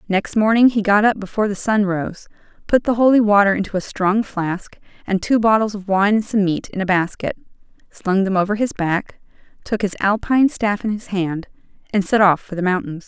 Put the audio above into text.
Next morning he got up before the sun rose, put the holy water into a strong flask, and 2 bottles of wine and some meat in a basket, slung them over his back, took his alpine staff in his hand, and set off for the mountains.